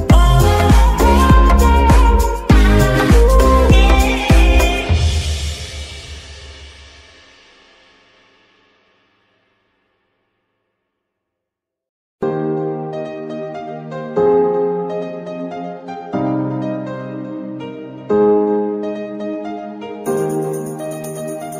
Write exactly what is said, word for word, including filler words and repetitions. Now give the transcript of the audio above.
(no speech)